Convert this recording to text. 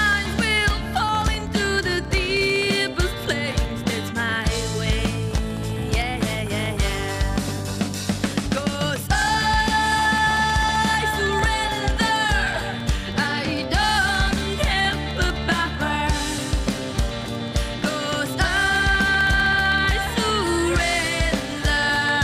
(no speech)